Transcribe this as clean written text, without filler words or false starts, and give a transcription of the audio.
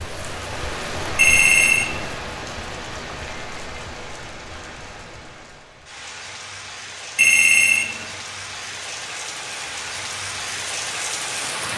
(no speech)